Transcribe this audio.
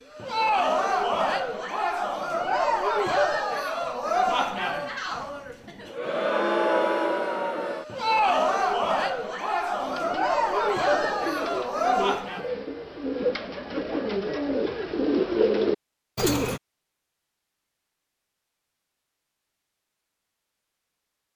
(no speech)